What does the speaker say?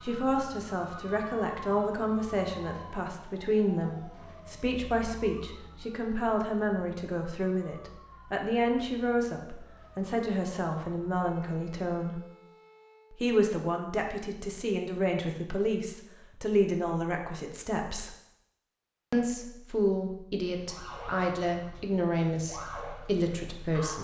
She forced herself to recollect all the conversation that had passed between them. Speech by speech she compelled her memory to go through with it. At the end she rose up, and said to herself in a melancholy tone: "He was the one deputed to see and arrange with the police, to lead in all the requisite steps." Fool, idiot, idler, ignoramus, illiterate person.